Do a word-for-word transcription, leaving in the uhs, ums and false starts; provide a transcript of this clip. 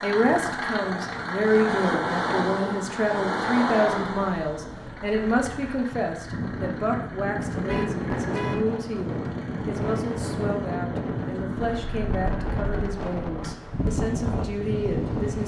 A rest comes very good after one has traveled three thousand miles, and it must be confessed that Buck waxed lazy as his wounds healed, his muscles swelled out, and the flesh came back to cover his bones. The sense of duty and business